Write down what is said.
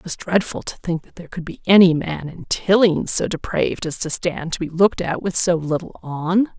It was dreadful to think that there could be any man in Tilling so depraved as to stand to be looked at with so little on.